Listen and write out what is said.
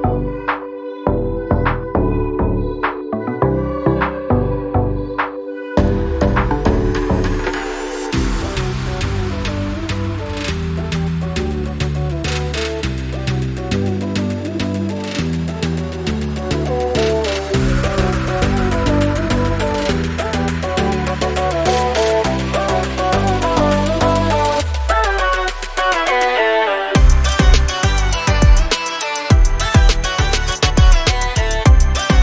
(no speech)